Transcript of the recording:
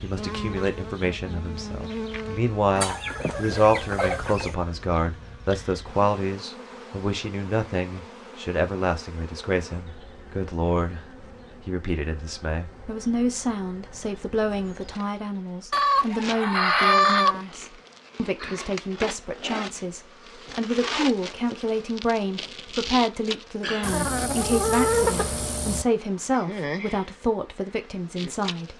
He must accumulate information of himself. Meanwhile, he resolved to remain close upon his guard, lest those qualities of which he knew nothing should everlastingly disgrace him. Good Lord, he repeated in dismay. There was no sound save the blowing of the tired animals and the moaning of the old morass. Convict was taking desperate chances, and with a cool, calculating brain, prepared to leap to the ground in case of accident and save himself without a thought for the victims inside.